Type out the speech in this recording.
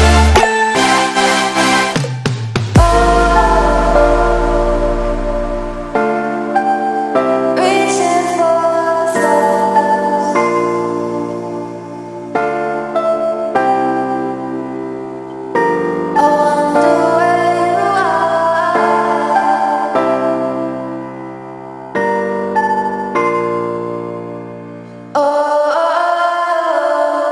(no speech)